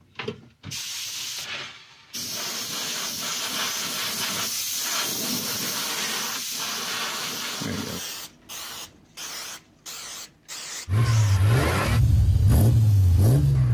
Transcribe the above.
There you go.